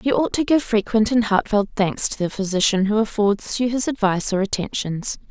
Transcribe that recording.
You ought to give frequent and heartfelt thanks to the physician who affords you his advice or attentions.